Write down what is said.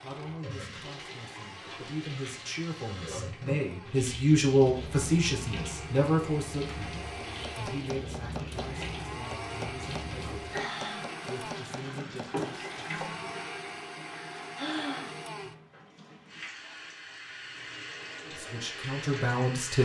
Not only his craftness, but even his cheerfulness, nay, his usual facetiousness, never forsook him, and he made sacrifices with presumed indifference. Which counterbalanced his